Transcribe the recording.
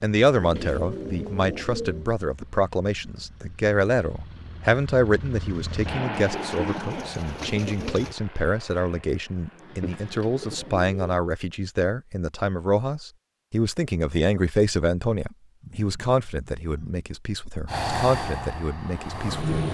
And the other Montero, my trusted brother of the proclamations, the Guerrillero. Haven't I written that he was taking the guests' overcoats and changing plates in Paris at our legation in the intervals of spying on our refugees there in the time of Rojas? He was thinking of the angry face of Antonia. He was confident that he would make his peace with her.